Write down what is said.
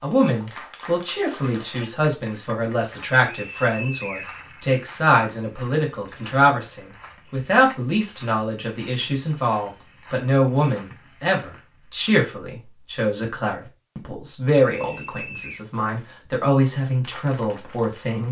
A woman will cheerfully choose husbands for her less attractive friends or take sides in a political controversy without the least knowledge of the issues involved, but no woman ever cheerfully chose a cleric. Very old acquaintances of mine, they're always having trouble, poor things.